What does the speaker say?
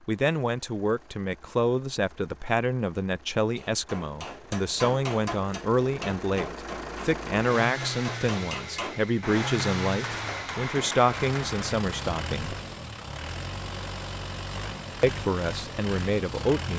We then went to work to make clothes after the pattern of the Netchelli Eskimo, and the sewing went on early and late. Thick anoraks and thin ones, heavy breeches and light, winter stockings and summer stockings. For us and were made of oatmeal